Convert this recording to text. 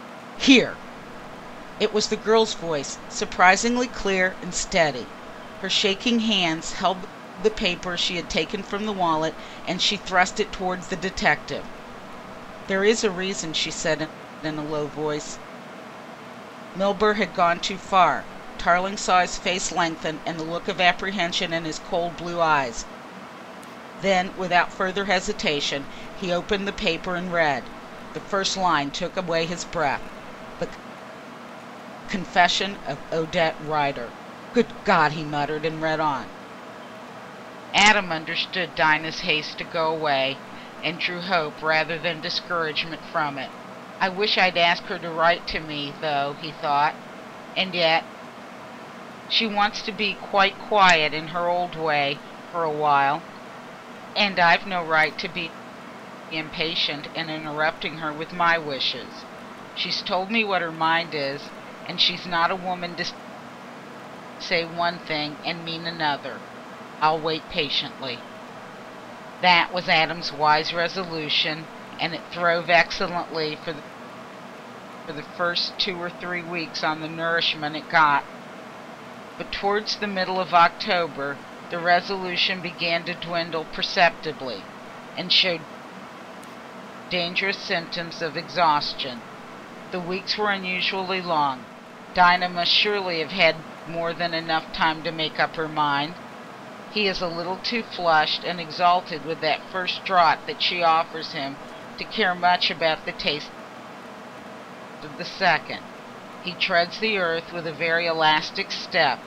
"Here!" It was the girl's voice, surprisingly clear and steady. Her shaking hands held the paper she had taken from the wallet, and she thrust it towards the detective. "There is a reason," she said in a low voice. Milburgh had gone too far. Tarling saw his face lengthen and the look of apprehension in his cold blue eyes. Then, without further hesitation, he opened the paper and read. The first line took away his breath. "The confession of Odette Rider." "Good God!" he muttered, and read on. Adam understood Dinah's haste to go away, and drew hope rather than discouragement from it. "I wish I'd asked her to write to me, though," he thought. "And yet, she wants to be quite quiet in her old way for a while, and I've no right to be impatient and interrupting her with my wishes. She's told me what her mind is, and she's not a woman to say one thing and mean another. I'll wait patiently." That was Adam's wise resolution, and it throve excellently for the first 2 or 3 weeks on the nourishment it got. But towards the middle of October, the resolution began to dwindle perceptibly, and showed dangerous symptoms of exhaustion. The weeks were unusually long. Dinah must surely have had more than enough time to make up her mind. He is a little too flushed and exalted with that first draught that she offers him to care much about the taste of the second. He treads the earth with a very elastic step,